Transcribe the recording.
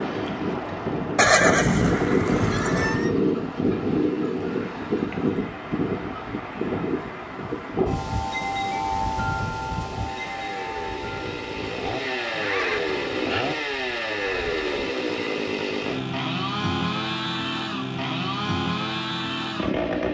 (no speech)